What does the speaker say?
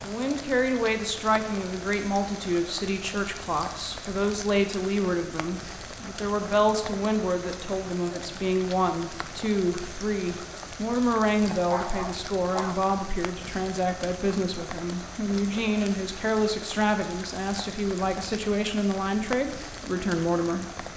The wind carried away the striking of the great multitude of city church clocks, for those lay to leeward of them, but there were bells to windward that told them of its being 1, 2, 3. Mortimer rang the bell to pay the score, and Bob appeared to transact that business with him, when Eugene, in his careless extravagance, asked if he would like a situation in the lime trade. returned Mortimer.